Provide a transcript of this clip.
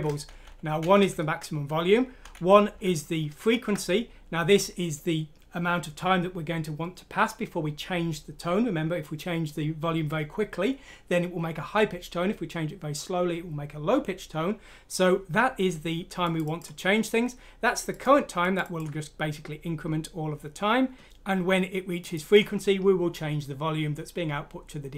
Now, one is the maximum volume, one is the frequency. Now, this is the amount of time that we're going to want to pass before we change the tone. Remember, if we change the volume very quickly, then it will make a high-pitched tone. If we change it very slowly, it will make a low-pitched tone. So that is the time we want to change things. That's the current time. That will just basically increment all of the time. And when it reaches frequency, we will change the volume that's being output to the